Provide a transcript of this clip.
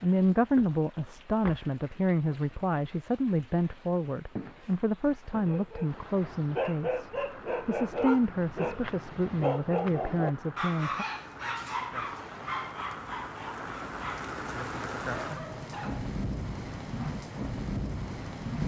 In the ungovernable astonishment of hearing his reply, she suddenly bent forward, and for the first time looked him close in the face. He sustained her suspicious scrutiny with every appearance of feeling.